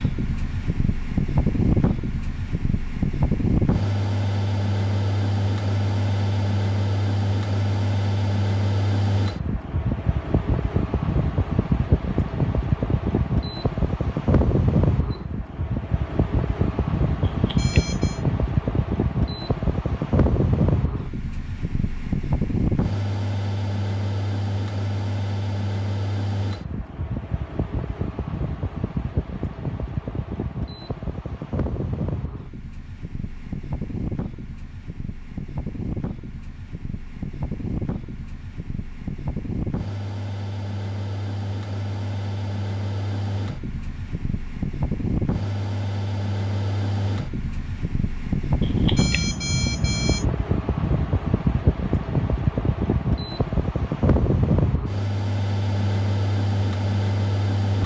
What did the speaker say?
(no speech)